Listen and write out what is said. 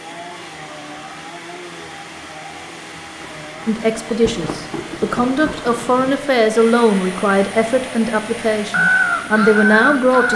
and expeditious. The conduct of foreign affairs alone required effort and application, and they were now brought